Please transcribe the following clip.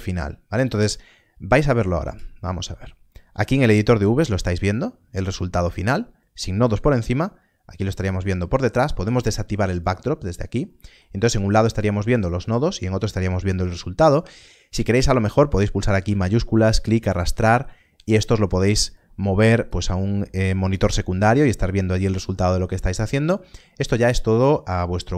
final, ¿vale? Entonces, vais a verlo ahora. Vamos a ver. Aquí en el editor de Vs lo estáis viendo, el resultado final, sin nodos por encima. Aquí lo estaríamos viendo por detrás. Podemos desactivar el backdrop desde aquí. Entonces, en un lado estaríamos viendo los nodos y en otro estaríamos viendo el resultado. Si queréis, a lo mejor podéis pulsar aquí mayúsculas, clic, arrastrar, y esto os lo podéis mover pues a un monitor secundario y estar viendo allí el resultado de lo que estáis haciendo. Esto ya es todo a vuestro